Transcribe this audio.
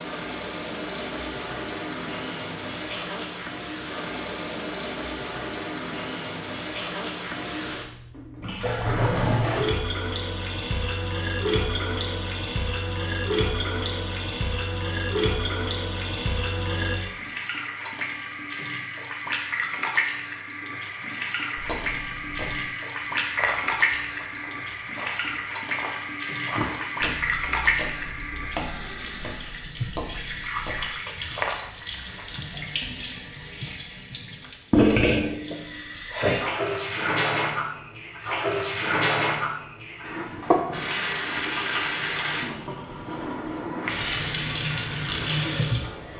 (no speech)